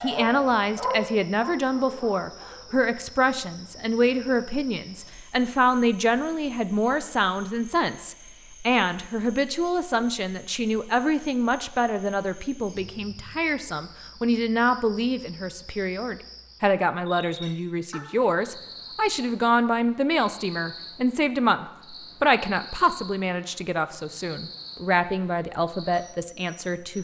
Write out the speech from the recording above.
He analyzed, as he had never done before, her expressions and weighed her opinions, and found they generally had more sound than sense, and her habitual assumption that she knew everything much better than other people became tiresome when he did not believe in her superiority. Had I got my letters when you received yours, I should have gone by the mail steamer and saved a month, but I cannot possibly manage to get off so soon. Rapping by the alphabet this answer to